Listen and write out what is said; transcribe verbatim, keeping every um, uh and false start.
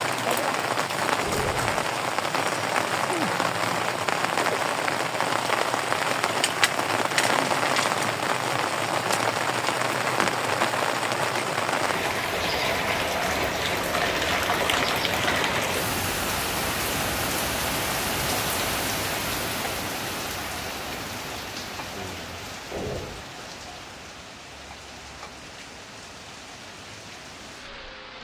(no speech)